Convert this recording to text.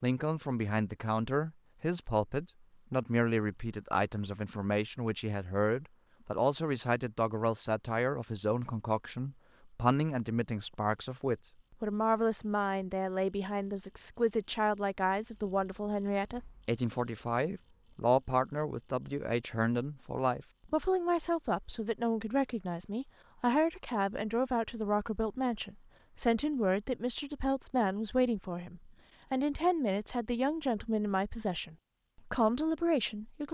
Lincoln from behind the counter, his pulpit, not merely repeated items of information which he had heard, but also recited doggerel satire of his own concoction, punning and emitting sparks of wit. What a marvelous mind there lay behind those exquisite childlike eyes of the wonderful Henrietta. 1845, law partner with W.H. Herndon for life. Muffling myself up so that no one could recognize me, I hired a cab and drove out to the Rockerbilt mansion, sent in word that Mr. de Pelt's man was waiting for him, and in 10 minutes had the young gentleman in my possession. Calm deliberation, your